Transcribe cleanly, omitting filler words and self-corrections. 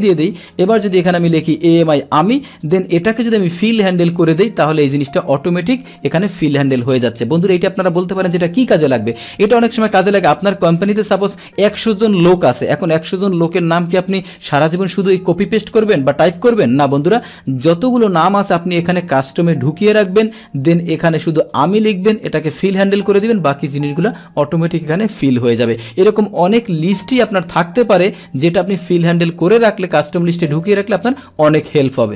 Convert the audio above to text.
দিয়ে দেই। এবার যদি এখানে আমি লিখি AMI আমি, দেন এটাকে যদি আমি ফিল হ্যান্ডেল করে দেই তাহলে এই জিনিসটা অটোমেটিক এখানে ফিল হ্যান্ডেল হয়ে যাচ্ছে। বন্ধুরা এটা আপনারা বলতে পারেন যেটা কি কাজে লাগবে। এটা অনেক সময় কাজে লাগে আপনার কোম্পানিতে সাপোজ 100 জন লোক আছে, এখন 100 জন লোকের নাম কি আপনি সারা জীবন শুধু এই কপি পেস্ট করবেন বা টাইপ করবেন? না বন্ধুরা, যতগুলো নাম আছে আপনি এখানে কাস্টমে ঢুকিয়ে রাখবেন, দেন এখানে শুধু আমি লিখবেন, এটাকে ফিল হ্যান্ডেল করে দিবেন, বাকি জিনিসগুলো অটোমেটিক এখানে ফিল হয়ে যাবে। এরকম অনেক লিস্টই আপনার থাকতে পারে যেটা আপনি ফিল হ্যান্ডেল করে রাখলে, কাস্টম লিস্টে ঢুকিয়ে রাখলে আপনার অনেক হেল্প হবে।